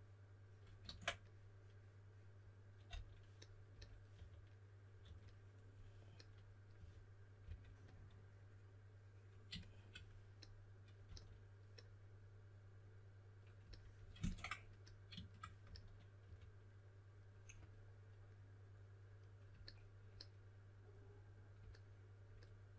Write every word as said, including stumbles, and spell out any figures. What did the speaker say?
(no speech)